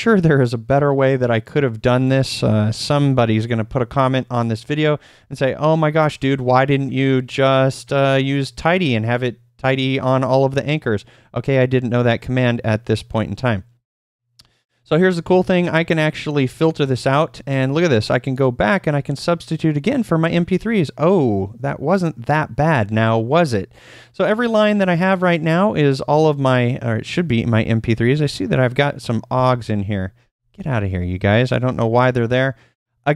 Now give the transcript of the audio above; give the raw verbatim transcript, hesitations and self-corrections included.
sure there is a better way that I could have done this. Uh, somebody's going to put a comment on this video and say, oh my gosh, dude, why didn't you just uh, use tidy and have it tidy on all of the anchors? Okay, I didn't know that command at this point in time. So here's the cool thing. I can actually filter this out, and look at this. I can go back and I can substitute again for my M P threes. Oh, that wasn't that bad now, was it? So every line that I have right now is all of my, or it should be my M P threes. I see that I've got some O Gs in here. Get out of here, you guys. I don't know why they're there.